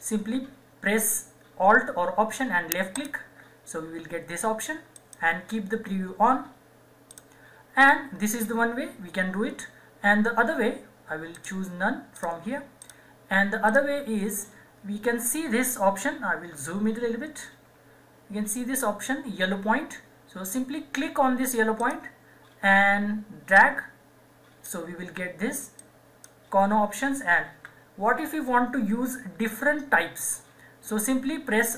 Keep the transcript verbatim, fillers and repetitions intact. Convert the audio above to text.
simply press Alt or Option and left click. So we will get this option and keep the preview on. And this is the one way we can do it. And the other way, I will choose none from here. And the other way is, we can see this option. I will zoom it a little bit. You can see this option, yellow point. So simply click on this yellow point and drag. So we will get this corner options. And what if we want to use different types? So simply press